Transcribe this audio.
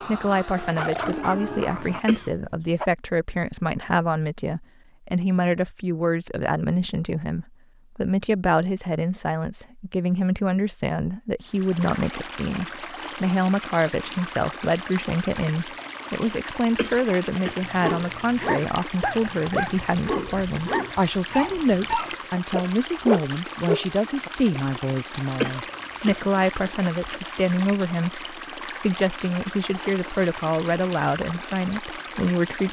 Nikolai Parfenovich was obviously apprehensive of the effect her appearance might have on Mitya, and he muttered a few words of admonition to him. But Mitya bowed his head in silence, giving him to understand that he would not make a scene. Mikhail Makarovich himself led Grushenka in. It was explained further that Mitya had, on the contrary, often told her that he hadn't a farthing. "I shall send a note and tell Mrs. Norman why she doesn't see my boys tomorrow." Nikolai Parfenovich was standing over him, suggesting that he should hear the protocol read aloud and sign it. "When you were treated